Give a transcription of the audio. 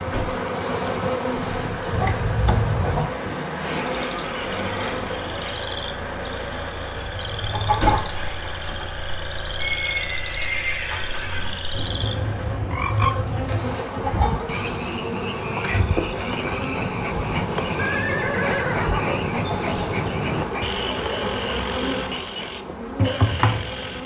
(no speech)